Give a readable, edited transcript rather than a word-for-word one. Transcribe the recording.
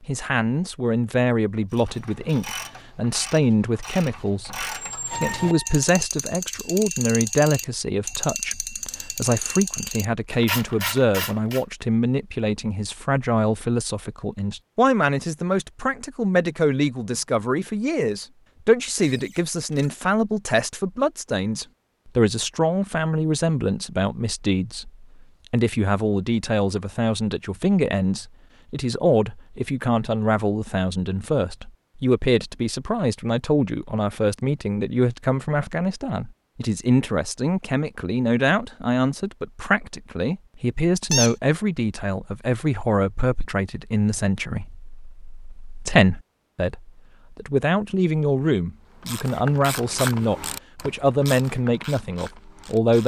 His hands were invariably blotted with ink and stained with chemicals, yet he was possessed of extraordinary delicacy of touch, as I frequently had occasion to observe when I watched him manipulating his fragile philosophical instruments. Why, man, it is the most practical medico-legal discovery for years. Don't you see that it gives us an infallible test for bloodstains? There is a strong family resemblance about misdeeds, and if you have all the details of 1,000 at your finger ends, it is odd if you can't unravel the 1,001st. You appeared to be surprised when I told you on our first meeting that you had come from Afghanistan. It is interesting, chemically, no doubt, I answered, but practically, he appears to know every detail of every horror perpetrated in the century. 10. Said, that without leaving your room, you can unravel some knot which other men can make nothing of, although